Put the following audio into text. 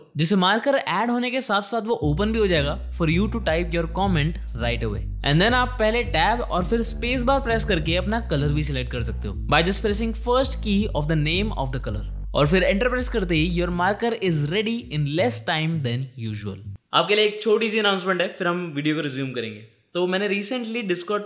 जिसे marker add होने के साथ साथ वो ओपन भी हो जाएगा for you to type your comment right away. And then आप पहले टैब और फिर स्पेस बार प्रेस करके अपना कलर भी सिलेक्ट कर सकते हो बाय जस्ट प्रेसिंग फर्स्ट की of the name of the colour, और फिर एंटर प्रेस करते ही your marker is ready in less time than usual. आपके लिए एक छोटी सी अनाउंसमेंट है, फिर हम वीडियो को रिज्यूम करेंगे। तो मैंने रिसेंटली डिस्कॉर्ड